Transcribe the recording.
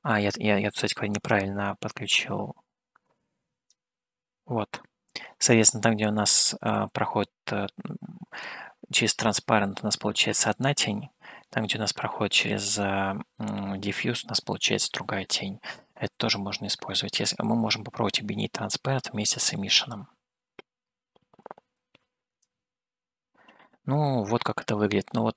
Я, кстати, неправильно подключил. Вот. Соответственно, там, где у нас проходит через Transparent, у нас получается одна тень. Там, где у нас проходит через Diffuse, у нас получается другая тень. Это тоже можно использовать. Мы можем попробовать объединить Transparent вместе с Emission. Ну, вот как это выглядит. Ну, вот